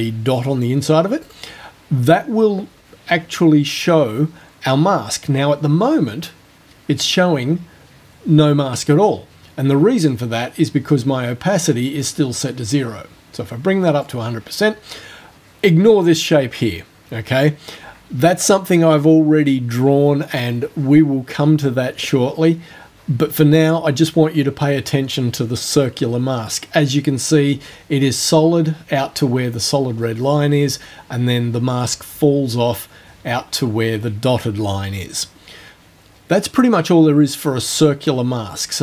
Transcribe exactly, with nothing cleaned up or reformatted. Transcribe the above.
a dot on the inside of it, that will actually show our mask. Now at the moment, it's showing no mask at all. And the reason for that is because my opacity is still set to zero. So if I bring that up to one hundred percent, ignore this shape here, okay? That's something I've already drawn and we will come to that shortly. But for now, I just want you to pay attention to the circular mask. As you can see, it is solid out to where the solid red line is, and then the mask falls off out to where the dotted line is. That's pretty much all there is for a circular mask. So